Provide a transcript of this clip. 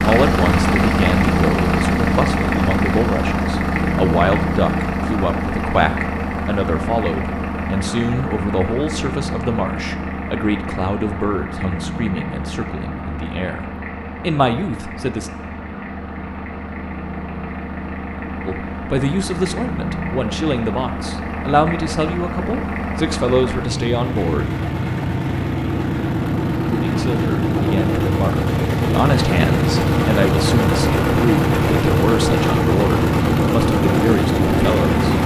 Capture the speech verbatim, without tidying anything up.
All at once there began to grow a sort of bustle among the bulrushes. A wild duck flew up with a quack, another followed, and soon over the whole surface of the marsh a great cloud of birds hung screaming and circling in the air. "In my youth," said this, "by the use of this ointment, one shilling the box. Allow me to sell you a couple?" Six fellows were to stay on board. Including Silver, began to remark, "Honest hands, and I will soon see it proved that there were such on board. Must have been very stupid fellows."